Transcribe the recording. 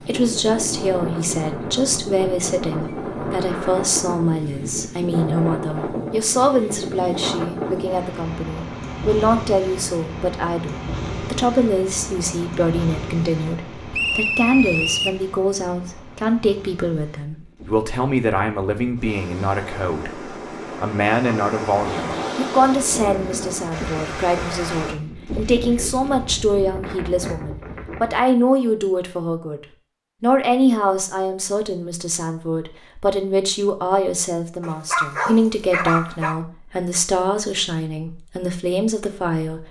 It was just here, he said, just where we're sitting, that I first saw my Liz, I mean her mother. Your servants, replied she, looking at the company, will not tell you so, but I do. The trouble is, you see, Broadynette continued, that Candace, when he goes out, can't take people with him. You will tell me that I am a living being and not a code, a man and not a volume. You condescend, Mr. Sanford, cried Mrs. Horton, in taking so much to a young heedless woman. But I know you do it for her good. Nor any house, I am certain, Mr. Sanford, but in which you are yourself the master. Beginning to get dark now, and the stars were shining, and the flames of the fire